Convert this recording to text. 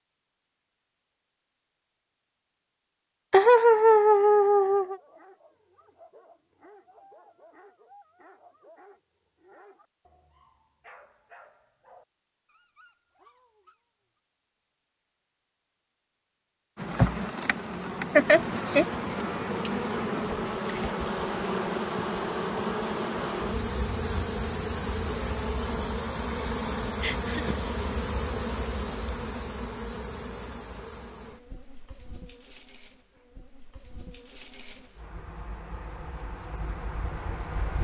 (no speech)